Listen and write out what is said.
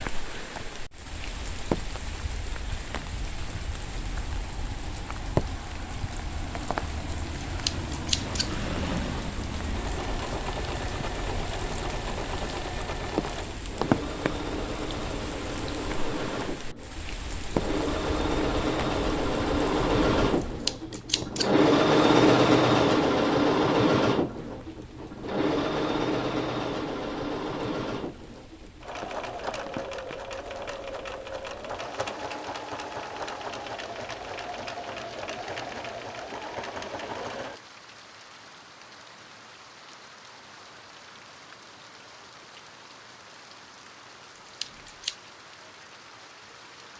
(no speech)